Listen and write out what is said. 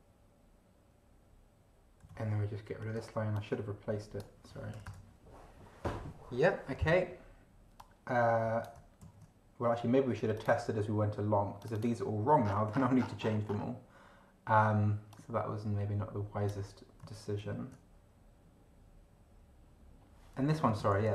And then we just get rid of this line. I should have replaced it, sorry. Yep, okay. Well, actually, maybe we should have tested as we went along, because if these are all wrong now, then I'll need to change them all. So that was maybe not the wisest decision. And this one, sorry, yeah.